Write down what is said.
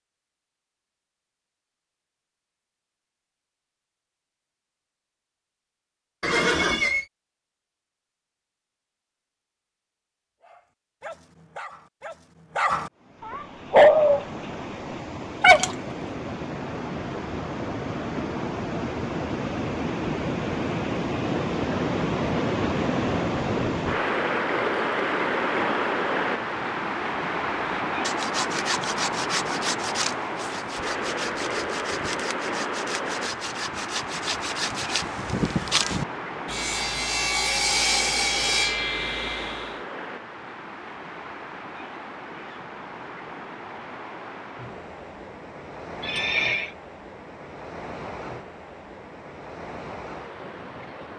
(no speech)